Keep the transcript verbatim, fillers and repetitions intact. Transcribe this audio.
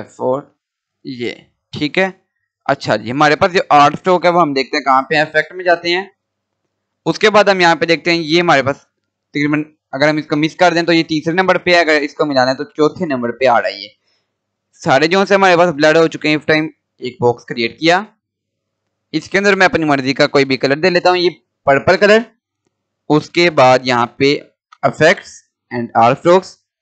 Four ये, ठीक है। अच्छा जी, हमारे पास जो आर्ट स्टॉक है वो हम देखते हैं कहाँ पे है, इफेक्ट में जाते हैं। उसके बाद हम यहाँ पे देखते हैं ये हमारे पास तकरीबन, अगर हम इसको मिस कर दें तो ये तीसरे नंबर पे है, अगर इसको मिला दें तो चौथे नंबर पे आ रहा है। ये सारे जो से हमारे पास ब्लड हो चुके हैं। इस टाइम एक बॉक्स क्रिएट किया, इसके अंदर मैं अपनी मर्जी का कोई भी कलर दे लेता हूँ, ये पर्पल कलर। उसके बाद यहाँ पे इफेक्ट्स एंड आर्ट स्ट्रोक्स,